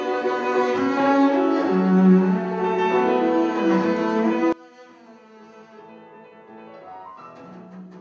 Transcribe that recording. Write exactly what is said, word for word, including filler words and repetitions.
(no speech)